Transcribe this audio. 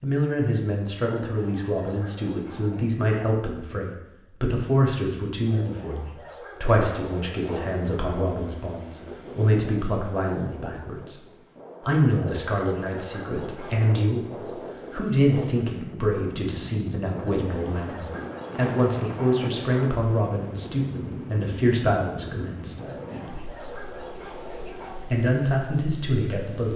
The miller and his men struggled to release Robin and Stewart so that these might help in the fray, but the foresters were too many for them. Twice did Winch get his hands upon Robin's bonds, only to be plucked violently backwards. "I know the Scarlet Knight's secret, and yours. Who did think it brave to deceive an outwitting old man?" At once the foresters sprang upon Robin and Stewart, and a fierce battle was commenced, and unfastened his tunic at the bosom.